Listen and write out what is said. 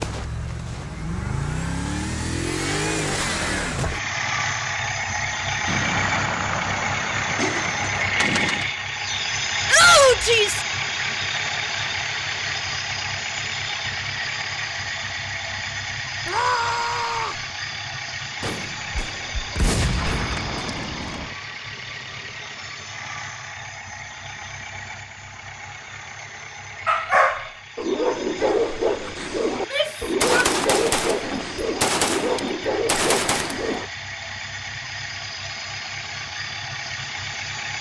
Oh, jeez!